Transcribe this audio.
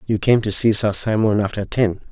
You came to see Sir Simon after 10.